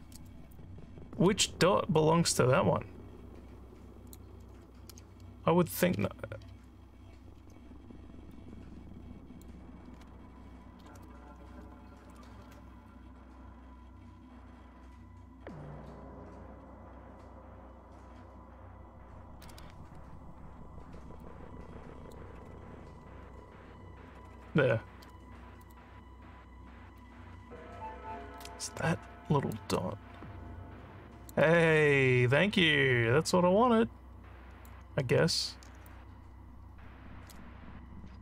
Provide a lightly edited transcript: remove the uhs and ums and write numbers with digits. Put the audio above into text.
Which dot belongs to that one? I would think not. There. It's that little dot. Hey, thank you. That's what I wanted, I guess.